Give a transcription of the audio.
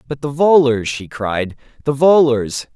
"But the volors!" she cried. "The volors!